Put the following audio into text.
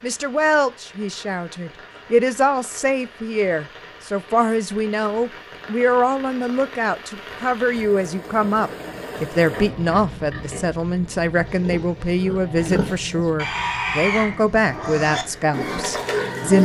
"Mr. Welch," he shouted, "it is all safe here. So far as we know, we are all on the lookout to cover you as you come up. If they're beaten off at the settlements, I reckon they will pay you a visit for sure. They won't go back without scalps."